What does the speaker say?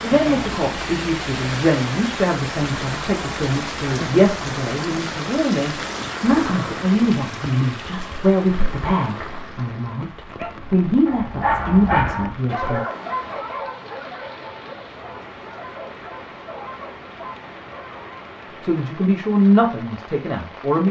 Then Mr. Fox is used to the rain to have the same kind of technical experience yesterday with Mr. Warning. Now comes the only one from Mr. Where we put the bag, I remarked, when he left us in the basement yesterday. So that you can be sure nothing was taken out or